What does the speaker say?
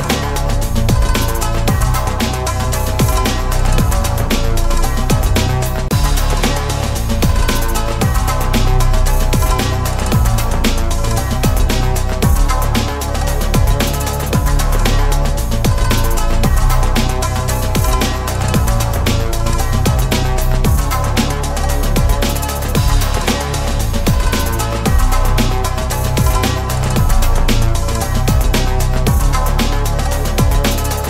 (no speech)